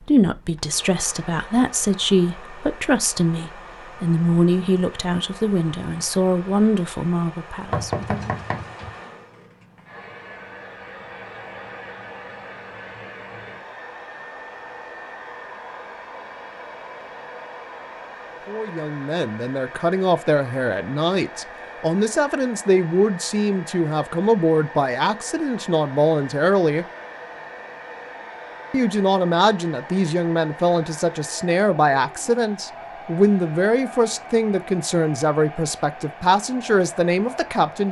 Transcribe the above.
"Do not be distressed about that," said she, "but trust in me." In the morning he looked out of the window and saw a wonderful marble palace with a poor young men, then they're cutting off their hair at night. On this evidence, they would seem to have come aboard by accident, not voluntarily. You do not imagine that these young men fell into such a snare by accident, when the very first thing that concerns every prospective passenger is the name of the captain